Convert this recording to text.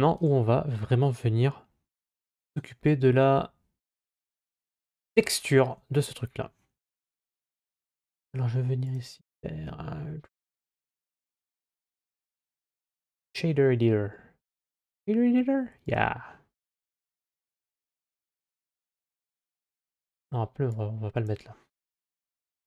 Où on va vraiment venir s'occuper de la texture de ce truc-là. Alors je vais venir ici faire shader editor. Shader editor? Yeah. Non, on va pas le mettre là.